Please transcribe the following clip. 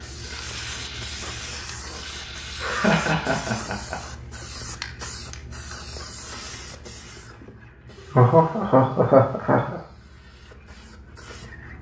(no speech)